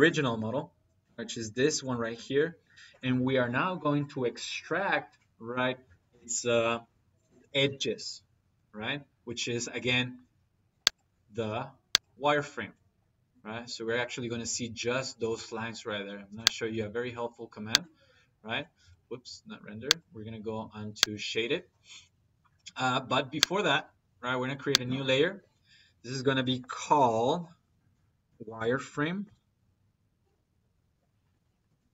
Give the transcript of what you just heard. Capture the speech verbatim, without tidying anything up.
original model, which is this one right here, and we are now going to extract, right, its uh, edges, right, which is again the wireframe, right? So we're actually going to see just those lines right there. I'm going to show you a very helpful command, right? Whoops, not render. We're going to go on to shade it. Uh, but before that, right, we're going to create a new layer. This is going to be called wireframe.